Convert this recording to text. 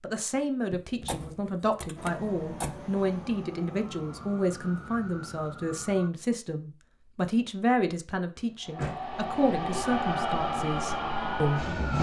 But the same mode of teaching was not adopted by all, nor indeed did individuals always confine themselves to the same system, but each varied his plan of teaching according to circumstances.